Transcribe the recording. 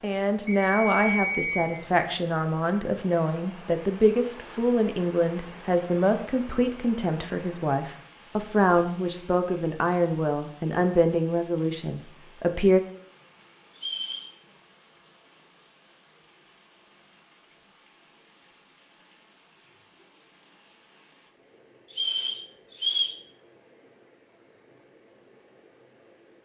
And now I have the satisfaction, Armand, of knowing that the biggest fool in England has the most complete contempt for his wife." A frown, which spoke of an iron will and unbending resolution, appeared.